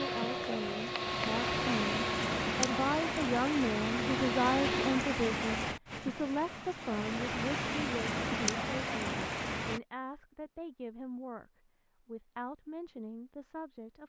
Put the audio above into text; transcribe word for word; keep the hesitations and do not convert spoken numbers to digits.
also Mark Twain, advised a young man who desired to enter business to select the firm with which he wished to be associated, and ask that they give him work, without mentioning the subject of